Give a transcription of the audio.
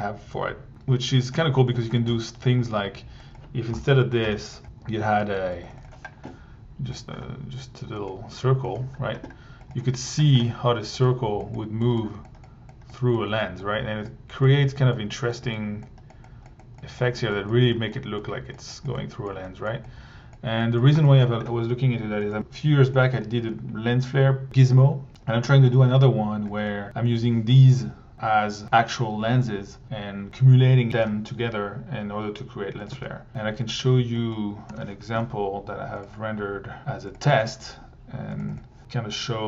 have for it, which is kind of cool because you can do things like if instead of this you had just a little circle, right? You could see how the circle would move through a lens, right? And it creates kind of interesting effects here that really make it look like it's going through a lens, right? And the reason why I was looking into that is a few years back I did a lens flare gizmo, and I'm trying to do another one where I'm using these as actual lenses and accumulating them together in order to create lens flare. And I can show you an example that I have rendered as a test and kind of show